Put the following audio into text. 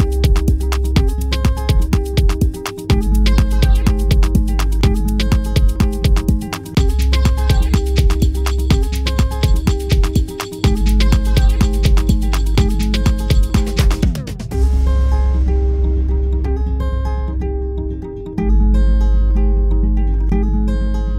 (no speech)